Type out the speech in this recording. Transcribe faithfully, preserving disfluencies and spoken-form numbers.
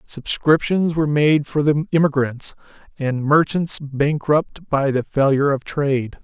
Subscriptions were made for the immigrants, and merchants bankrupt by the failure of trade.